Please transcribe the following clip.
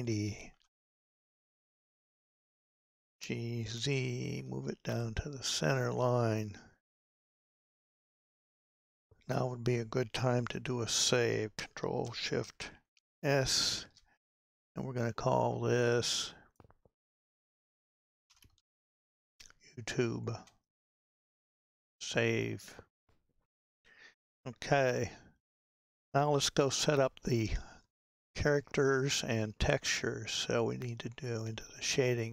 GZ, move it down to the center line. Now would be a good time to do a save. Control-Shift-S, and we're going to call this YouTube. Save. Okay. Now let's go set up the characters and textures. So we need to do into the shading